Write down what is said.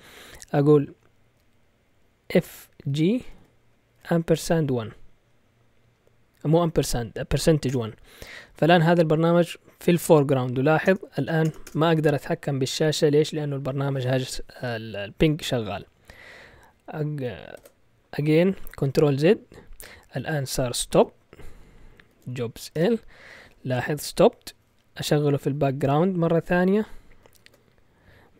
أقول FG ampersand 1 مو ampersand percentage 1. فالآن هذا البرنامج في الفورجراوند، ولاحظ الآن ما أقدر أتحكم بالشاشة. ليش؟ لأنه البرنامج هاجس البينج شغال. again كنترول Z. الآن صار stop jobs L. لاحظ stopped. أشغله في الباك جراوند مرة ثانية